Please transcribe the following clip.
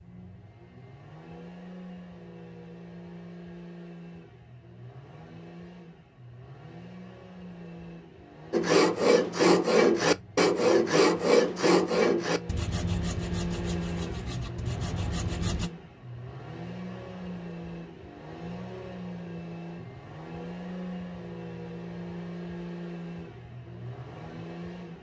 (no speech)